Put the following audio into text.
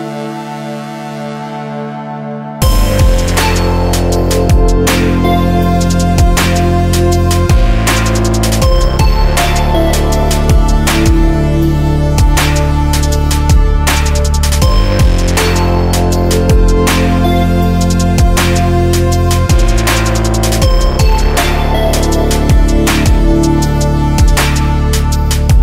(no speech)